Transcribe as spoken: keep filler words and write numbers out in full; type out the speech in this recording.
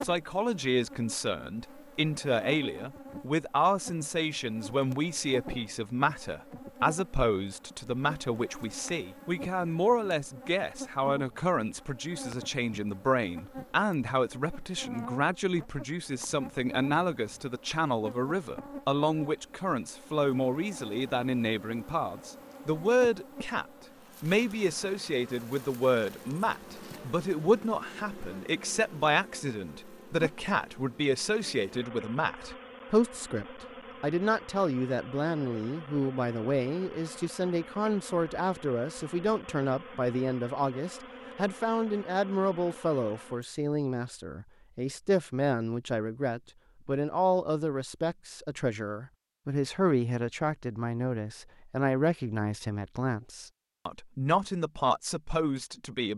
Psychology is concerned, inter alia, with our sensations when we see a piece of matter, as opposed to the matter which we see. We can more or less guess how an occurrence produces a change in the brain, and how its repetition gradually produces something analogous to the channel of a river, along which currents flow more easily than in neighbouring paths. The word cat may be associated with the word mat, but it would not happen except by accident that a cat would be associated with a mat. Postscript. I did not tell you that Blanley, who, by the way, is to send a consort after us if we don't turn up by the end of August, had found an admirable fellow for sailing master, a stiff man which I regret, but in all other respects a treasure. But his hurry had attracted my notice, and I recognized him at glance. Not in the part supposed to be